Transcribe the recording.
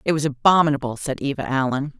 It was abominable, said Eva Allen.